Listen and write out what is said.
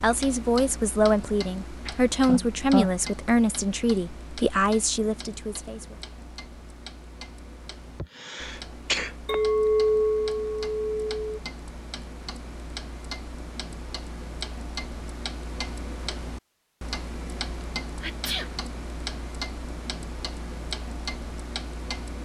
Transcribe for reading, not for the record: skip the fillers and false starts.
Elsie's voice was low and pleading. Her tones were tremulous with earnest entreaty. The eyes she lifted to his face were...